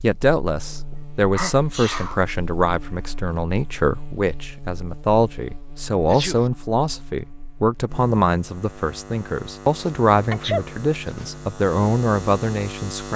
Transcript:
Yet doubtless, there was some first impression derived from external nature, which, as in mythology, so also in philosophy, worked upon the minds of the first thinkers, also deriving from the traditions of their own or of other nations'